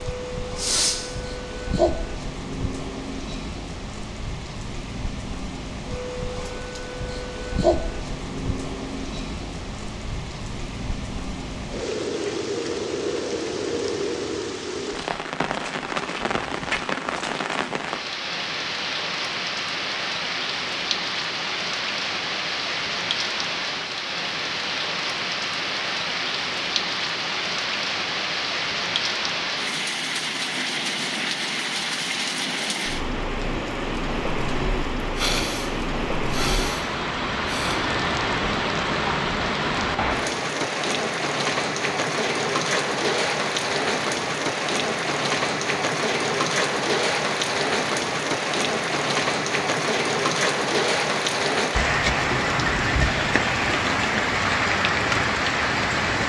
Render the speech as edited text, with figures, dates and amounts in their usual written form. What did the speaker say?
(no speech)